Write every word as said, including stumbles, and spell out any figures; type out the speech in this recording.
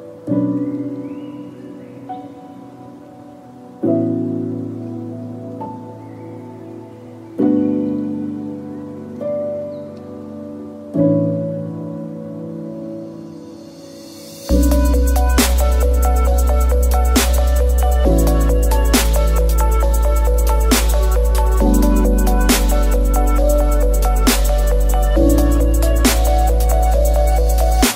(no speech)